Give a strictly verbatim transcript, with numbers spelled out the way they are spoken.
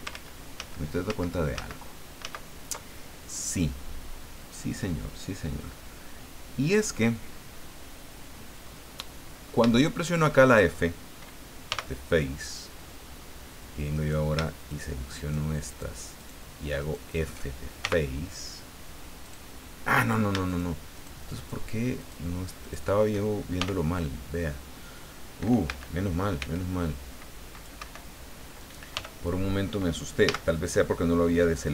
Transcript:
Me estoy dando cuenta de algo. Sí, sí señor, sí señor. Y es que cuando yo presiono acá la F de Face, y vengo yo ahora y selecciono estas y hago F de Face. Ah, no, no, no, no, no. Entonces, ¿por qué no estaba yo viéndolo mal? Vea. Uh, menos mal, menos mal. Por un momento me asusté. Tal vez sea porque no lo había deseleccionado.